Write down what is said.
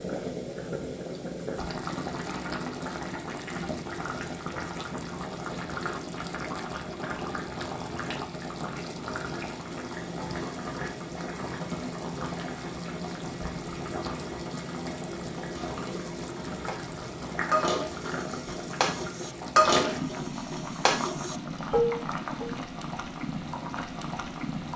(no speech)